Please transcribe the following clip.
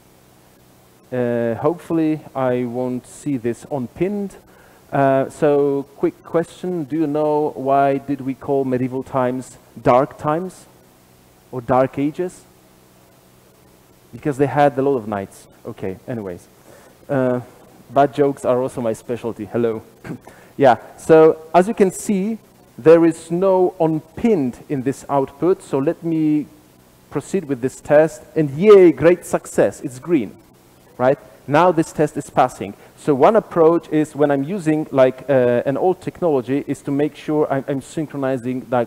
Hopefully I won't see this unpinned. So quick question, do you know why did we call medieval times dark times or dark ages? Because they had a lot of nights. Okay, anyways. Bad jokes are also my specialty. Hello. Yeah, so as you can see, there is no unpinned in this output. So let me proceed with this test. And yay, great success. It's green, right? Now this test is passing. So one approach is when I'm using like an old technology is to make sure I'm synchronizing like